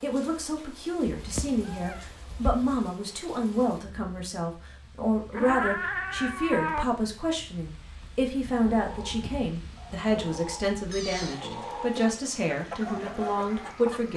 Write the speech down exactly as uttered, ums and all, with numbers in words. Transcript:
It would look so peculiar to see me here, but Mama was too unwell to come herself, or rather, she feared Papa's questioning if he found out that she came. The hedge was extensively damaged, but Justice Hare, to whom it belonged, would forgive.